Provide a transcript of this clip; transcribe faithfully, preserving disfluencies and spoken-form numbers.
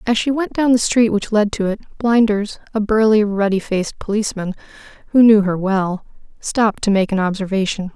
As she went down the street which led to it, Blinders, a burly, ruddy-faced policeman, who knew her well, stopped to make an observation.